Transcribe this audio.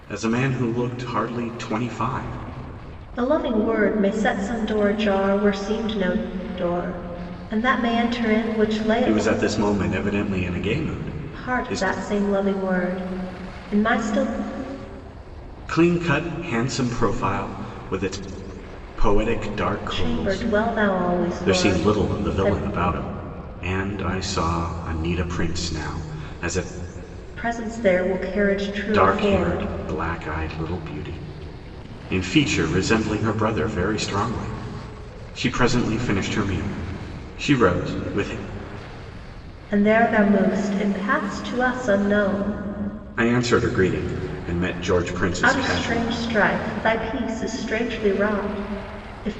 as a man who looked hardly 25. A loving word may set some door ajar where seemed no door, and that may enter in which lay. He was at this moment evidently in a gay mood. Heart of that same loving word, in my still clean-cut, handsome profile, with its poetic dark curls. Well thou always, there seemed little of the villain about him, and I saw Anita Prince now, as if presence there will carriage true. Dark-haired, black-eyed little beauty, in feature resembling her brother very strongly. She presently finished her meal. She rose with him. And there thou movest in paths to us unknown. I answered her greeting, and met George Prince's out of strange strife, thy peace is strangely wrought. If